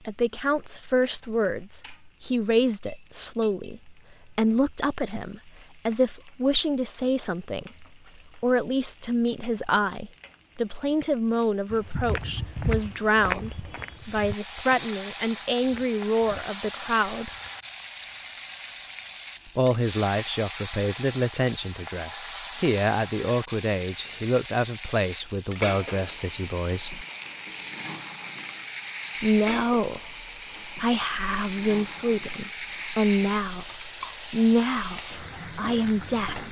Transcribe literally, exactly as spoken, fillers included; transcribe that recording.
At the Count's first words he raised it slowly, and looked up at him, as if wishing to say something, or at least to meet his eye. The plaintive moan of reproach was drowned by the threatening and angry roar of the crowd. All his life Joffre paid little attention to dress. Here, at the awkward age, he looked out of place with the well-dressed city boys. No, I have been sleeping, and now, now, I am dead.